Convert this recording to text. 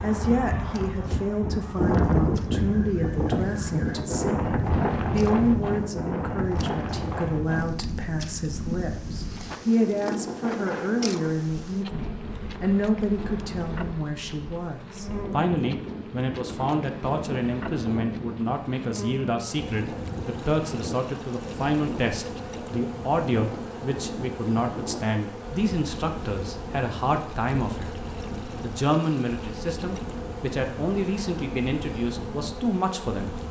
As yet he had failed to find an opportunity of addressing to Sydney the only words of encouragement he could allow to pass his lips. He had asked for her earlier in the evening, and nobody could tell him where she was. Finally, when it was found that torture and imprisonment would not make us yield our secret, the Turks resorted to the final test, the ordeal which we could not withstand. These instructors had a hard time of it. The German military system, which had only recently been introduced, was too much for them.